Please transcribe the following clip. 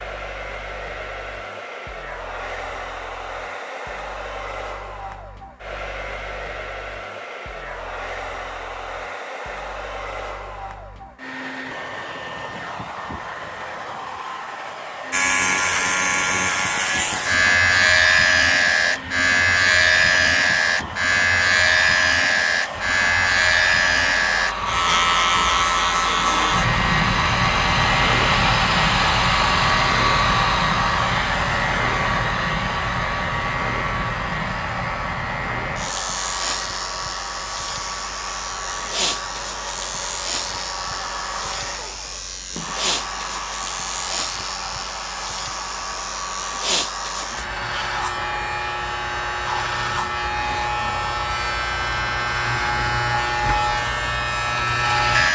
(no speech)